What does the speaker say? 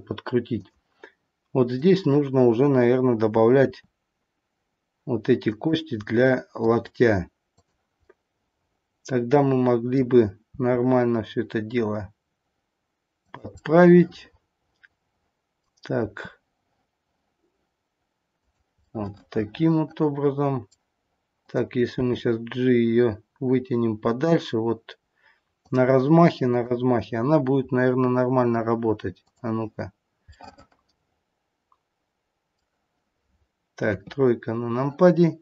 подкрутить. Вот здесь нужно уже, наверное, добавлять вот эти кости для локтя. Тогда мы могли бы нормально все это дело подправить. Так. Вот таким вот образом. Так, если мы сейчас G ее вытянем подальше, вот на размахе, она будет, наверное, нормально работать. А ну-ка. Так, тройка на нампаде.